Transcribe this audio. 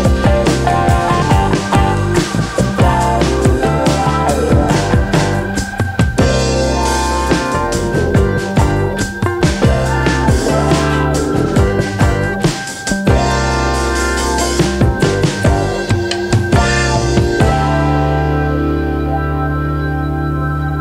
(no speech)